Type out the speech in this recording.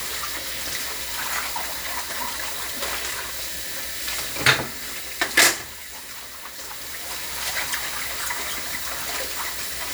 (no speech)